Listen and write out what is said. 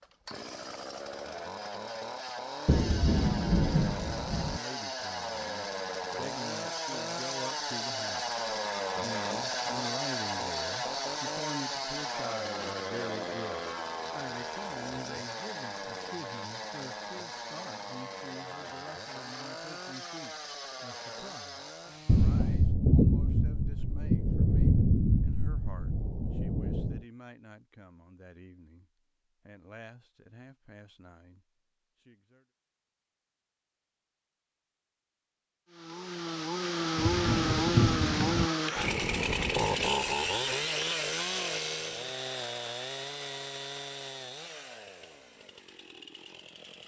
begging that she would go up to the house. Now, on arriving there, she found that the poor child was very ill. I recall they didn't pity her poor start when she heard the rustle of my approaching feet. A surprise, her eyes almost of dismay for me. In her heart she wished that he might not come on that evening. At last, at 9:30, she exerted